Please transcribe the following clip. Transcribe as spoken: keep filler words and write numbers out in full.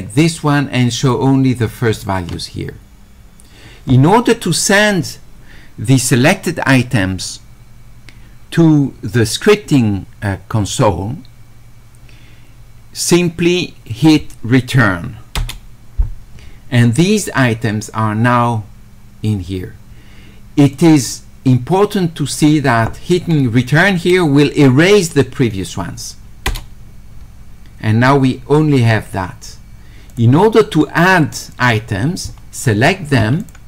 this one and show only the first values here. In order to send the selected items to the scripting uh, console, simply hit return. And these items are now in here. It is important to see that hitting return here will erase the previous ones. And now we only have that. In order to add items, select them